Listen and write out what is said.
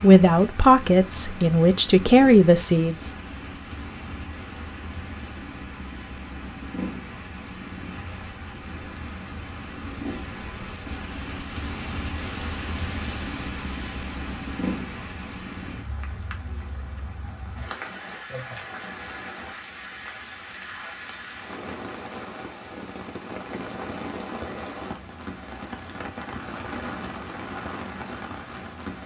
without pockets in which to carry the seeds.